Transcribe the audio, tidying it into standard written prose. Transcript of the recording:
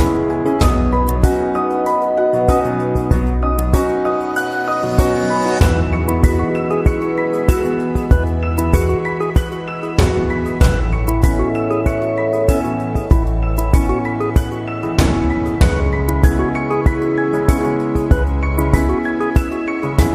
(no speech)